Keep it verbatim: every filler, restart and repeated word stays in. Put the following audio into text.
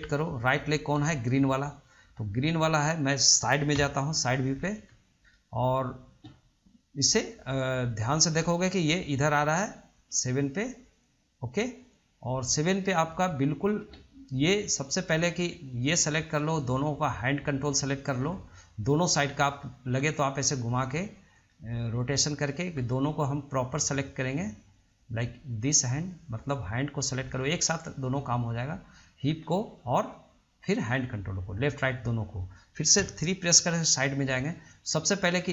करो right leg कौन है, ग्रीन वाला, तो ग्रीन वाला है। मैं साइड में जाता हूँ, साइड व्यू पे, और इसे ध्यान से देखोगे कि ये इधर आ रहा है सेवन पे, ओके। और सेवन पे आपका बिल्कुल ये सबसे पहले कि ये सेलेक्ट कर लो, दोनों का हैंड कंट्रोल सेलेक्ट कर लो, दोनों साइड का आप लगे तो आप ऐसे घुमा के रोटेशन करके दोनों को हम प्रॉपर सेलेक्ट करेंगे, लाइक दिस हैंड, मतलब हैंड को सेलेक्ट करो, एक साथ दोनों काम हो जाएगा, हिप को और फिर हैंड कंट्रोल को, लेफ्ट राइट दोनों को। फिर से थ्री प्रेस करके साइड में जाएंगे। सबसे पहले कि